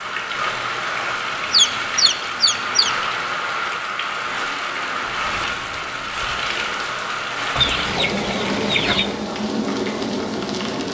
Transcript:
(no speech)